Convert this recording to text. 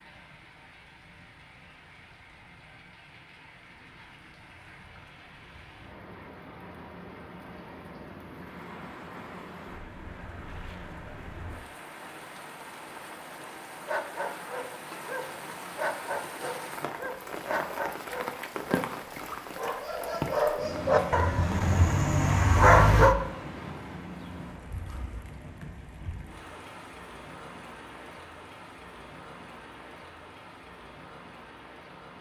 (no speech)